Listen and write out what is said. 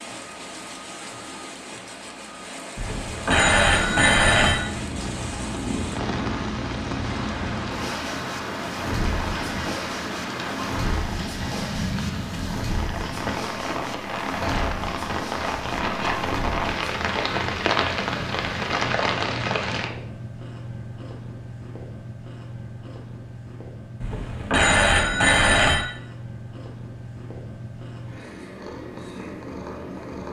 (no speech)